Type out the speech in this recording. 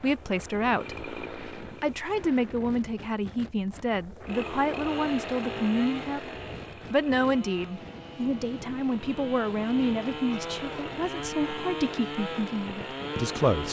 We had placed her out. I tried to make the woman take Hattie Heaphy instead, the quiet little one who stole the communion cup. But no, indeed. In the daytime, when people were around me and everything was cheerful, it wasn't so hard to keep from thinking of it. His clothes.